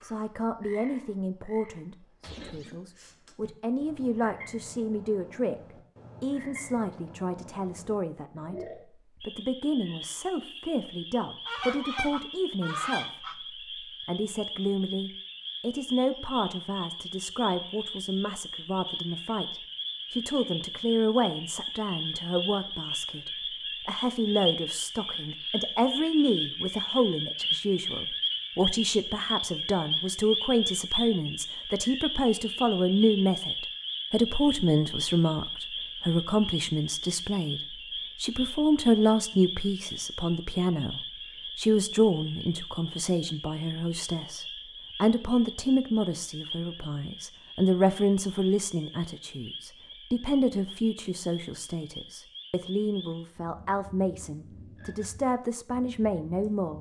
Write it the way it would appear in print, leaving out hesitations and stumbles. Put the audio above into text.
So I can't be anything important, said Twiddles. Would any of you like to see me do a trick? Even Slightly tried to tell a story that night, but the beginning was so fearfully dull that it appalled even himself. And he said gloomily, "It is no part of ours to describe what was a massacre rather than a fight." She told them to clear away and sat down into her work-basket, a heavy load of stocking, and every knee with a hole in it as usual. What he should perhaps have done was to acquaint his opponents that he proposed to follow a new method. Her deportment was remarked, her accomplishments displayed. She performed her last new pieces upon the piano. She was drawn into conversation by her hostess, and upon the timid modesty of her replies and the reverence of her listening attitudes depended her future social status. With Lean Wolf fell Alf Mason to disturb the Spanish Main no more.